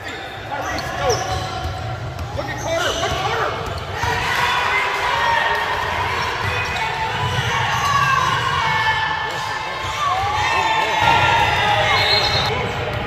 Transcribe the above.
(no speech)